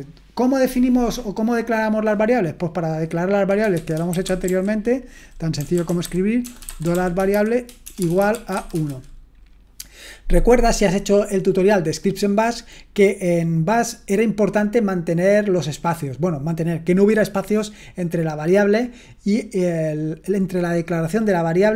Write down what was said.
¿Cómo definimos o cómo declaramos las variables? Pues para declarar las variables, que ya lo hemos hecho anteriormente, tan sencillo como escribir $variable igual a 1. Recuerda, si has hecho el tutorial de scripts en Bash, que en Bash era importante mantener los espacios. Bueno, mantener que no hubiera espacios entre la variable y entre la declaración de la variable